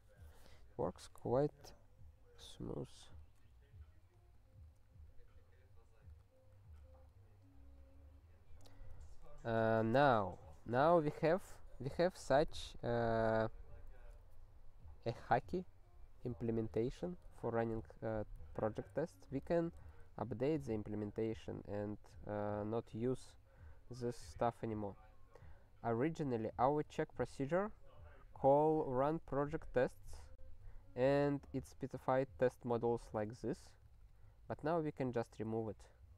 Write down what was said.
Works quite smooth. Now we have such a hacky implementation for running project tests. We can update the implementation and not use this stuff anymore. Originally, our check procedure call run project tests, and it specified test models like this, but now we can just remove it